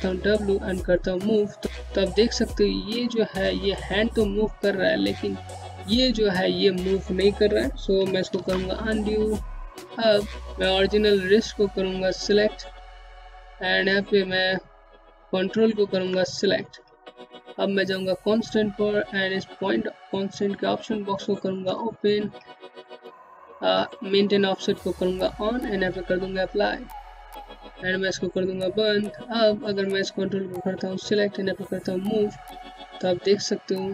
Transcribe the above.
W and करता हूँ move, तो आप देख सकते हो ये जो है ये हैंड तो मूव कर रहा है लेकिन ये जो है ये मूव नहीं कर रहा है। सो मैं इसको करूँगा अनड्यू। अब मैं ओरिजिनल रिस्ट को करूँगा सिलेक्ट एंड यहाँ पे मैं कंट्रोल को करूँगा सिलेक्ट। अब मैं जाऊँगा कांस्टेंट पर एंड इस पॉइंट कांस्टेंट के ऑप्शन बॉक्स को करूँगा ओपन, मेंटेन ऑफसेट को करूँगा ऑन एंड यहाँ पे कर दूँगा अप्लाई एंड मैं इसको कर दूँगा बंद। अब अगर मैं इस कंट्रोल को करता हूँ सिलेक्ट एंड यहाँ पे करता हूँ मूव, तो आप देख सकते हो